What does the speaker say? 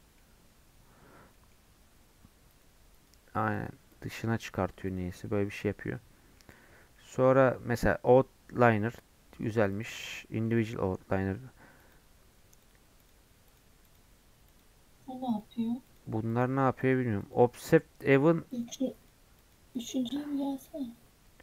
Aynen. Dışına çıkartıyor neyse. Böyle bir şey yapıyor. Sonra mesela outliner güzelmiş. Individual outliner. O ne yapıyor? Bunlar ne yapıyor bilmiyorum. Obsessed Even. Üçüncüye mi gelsene?